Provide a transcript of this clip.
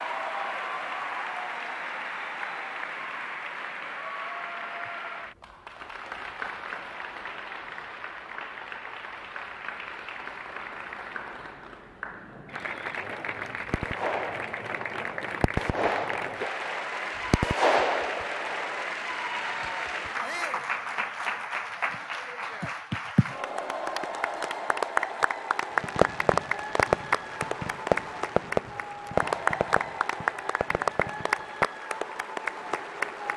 (no speech)